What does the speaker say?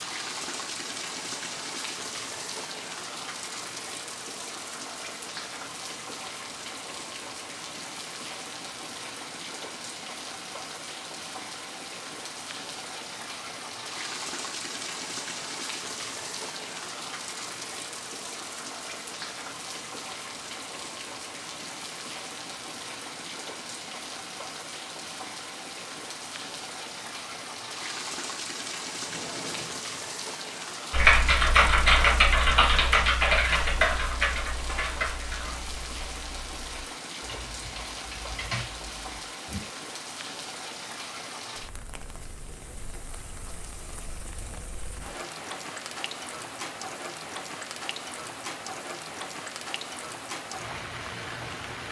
(no speech)